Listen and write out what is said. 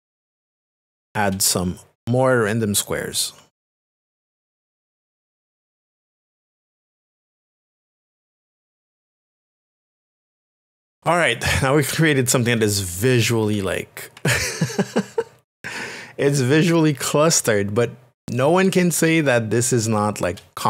add some more random squares. All right, now we've created something that is visually like, it's visually clustered, but no one can say that this is not like